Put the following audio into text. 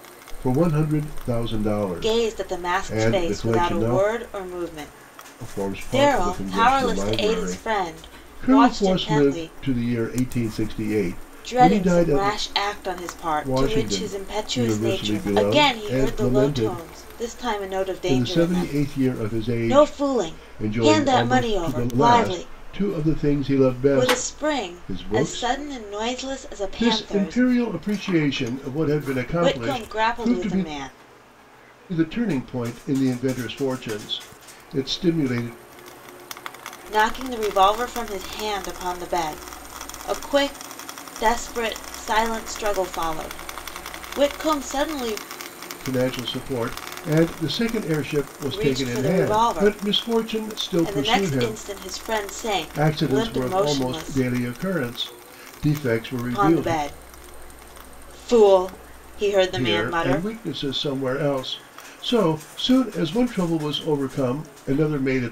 For $100,000. Gazed at the masked face without a word or movement. Darrell, powerless to aid his friend, watched intently. To the year 1868. Dreading some rash act on his part, to which his impetuous nature. Again he heard the low tones, this time a note of danger. In the 78th year of his age, no fooling. Hand that money over, lively. Two of the things he loved best. With a spring, as sudden and noiseless as a panther's. This imperial appreciation of what had been accomplished Whitcomb grappled with the man. The turning point in the inventor's fortunes. It stimulated. Knocking the revolver from his hand upon the bed. A quick, desperate, silent struggle followed. Whitcomb suddenly financial support, and the second airship was taken in hand. But misfortune still pursued him. And the next instant his friend sank, accidents were of almost daily occurrence. Defects were revealed. On the bed. Fool, he heard the man mutter. And weaknesses somewhere else. So, soon as one trouble was overcome, another made it.